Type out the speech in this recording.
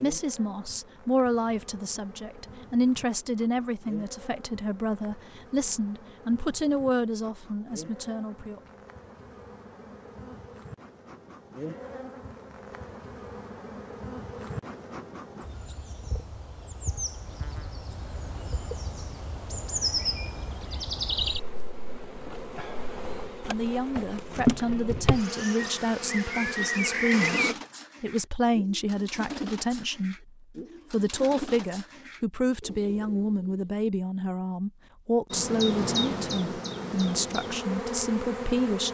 Mrs. Moss, more alive to the subject, and interested in everything that affected her brother, listened and put in a word as often as maternal preoccupation. And the younger crept under the tent and reached out some platters and spoons. It was plain she had attracted attention, for the tall figure, who proved to be a young woman with a baby on her arm, walked slowly to meet her, an instruction to simple peevishness.